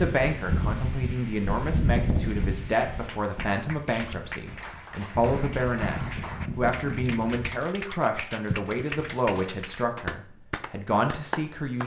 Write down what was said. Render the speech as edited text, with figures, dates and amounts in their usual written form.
The banker, contemplating the enormous magnitude of his debt before the phantom of bankruptcy, and followed the Baroness, who, after being momentarily crushed under the weight of the blow which had struck her, had gone to seek her usual